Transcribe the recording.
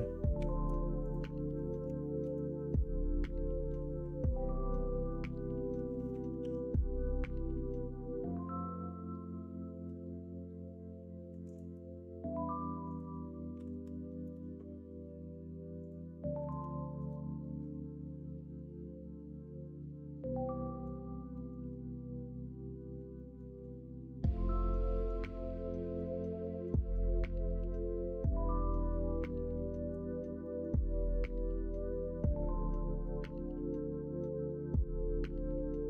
(no speech)